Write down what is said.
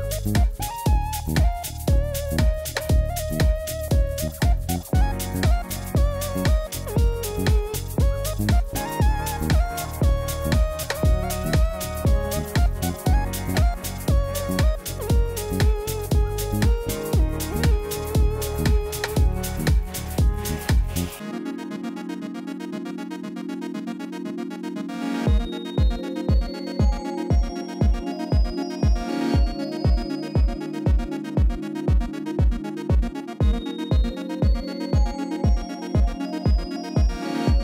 (no speech)